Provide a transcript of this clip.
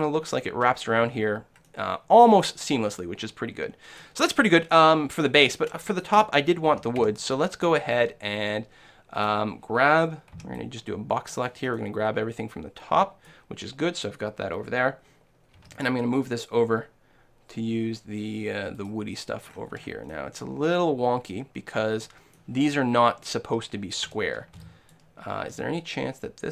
It looks like it wraps around here almost seamlessly, which is pretty good. So that's pretty good for the base, but for the top, I did want the wood. So let's go ahead and we're gonna just do a box select here. We're gonna grab everything from the top, which is good. So I've got that over there. And I'm gonna move this over to use the woody stuff over here. Now it's a little wonky because these are not supposed to be square. Is there any chance that this